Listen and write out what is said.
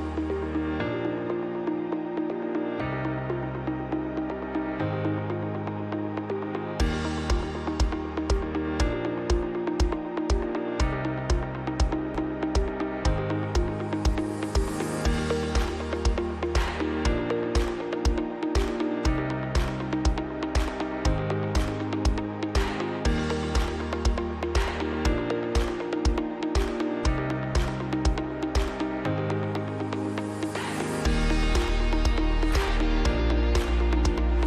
(no speech)